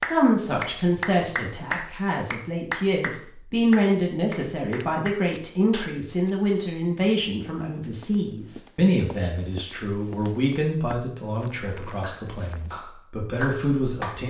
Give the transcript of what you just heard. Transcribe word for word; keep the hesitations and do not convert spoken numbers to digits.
Some such concerted attack has, of late years, been rendered necessary by the great increase in the winter invasion from overseas. Many of them, it is true, were weakened by the long trip across the plains, but better food was obtained